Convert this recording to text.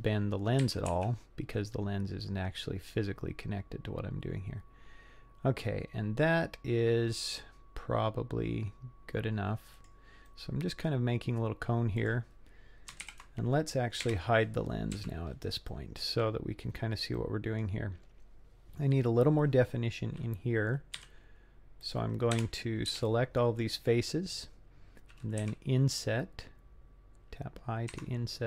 bend the lens at all because the lens isn't actually physically connected to what I'm doing here. Okay, and that is probably good enough. So I'm just kind of making a little cone here. And let's actually hide the lens now at this point so that we can kind of see what we're doing here. I need a little more definition in here. So I'm going to select all of these faces, and then inset, tap I to inset.